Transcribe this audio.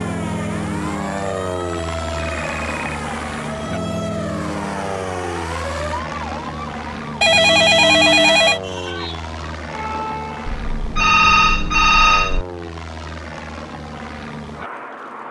(no speech)